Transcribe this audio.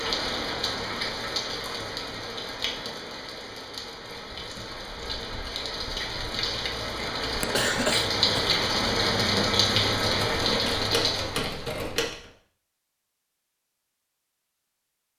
(no speech)